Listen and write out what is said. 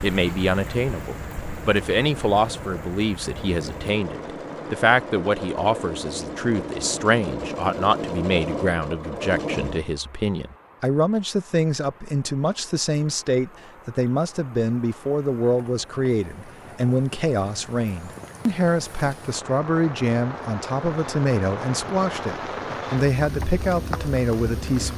It may be unattainable, but if any philosopher believes that he has attained it, the fact that what he offers as the truth is strange ought not to be made a ground of objection to his opinion. I rummage the things up into much the same state that they must have been before the world was created, and when chaos reigned. Harris packed the strawberry jam on top of a tomato and squashed it, and they had to pick out the tomato with a teaspoon.